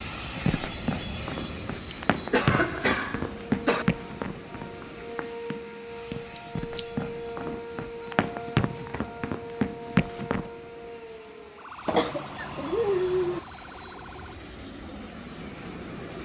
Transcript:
(no speech)